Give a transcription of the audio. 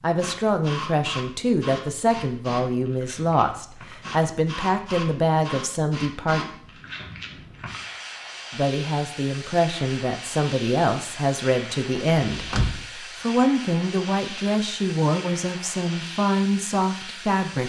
I have a strong impression, too, that the second volume is lost, has been packed in the bag of some but he has the impression that somebody else has read to the end. For one thing, the white dress she wore was of some fine, soft fabric,